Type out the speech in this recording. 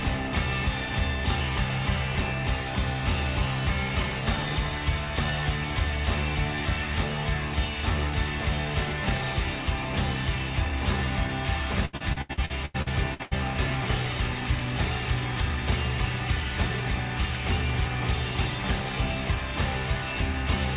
(no speech)